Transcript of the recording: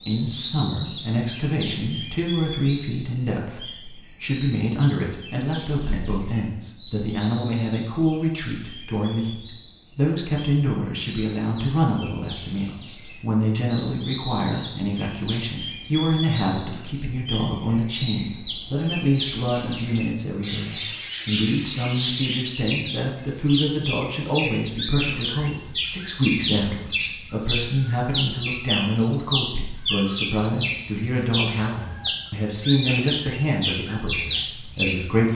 In summer, an excavation 2 or 3 feet in depth should be made under it and left open at both ends, that the animal may have a cool retreat during the heat. Those kept indoors should be allowed to run a little after meals, when they generally require an evacuation. You are in the habit of keeping your dog on the chain. Let him at least run a few minutes every day. Indeed, some feeders think that the food of the dog should always be perfectly cold. 6 weeks afterwards, a person happening to look down an old coal bin was surprised to hear a dog howl. I have seen them lick the hand of the operator, as if grateful